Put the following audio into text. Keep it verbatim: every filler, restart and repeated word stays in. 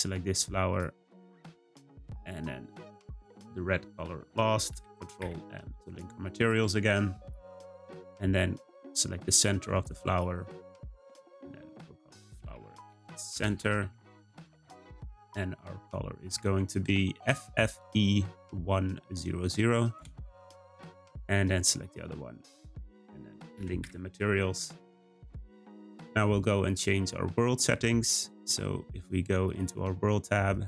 select this flower, and then the red color last, Control M to link our materials again, and then select the center of the flower, and then look up the flower center, and our color is going to be F F E one hundred, and then select the other one, and then link the materials. Now we'll go and change our world settings. So if we go into our world tab,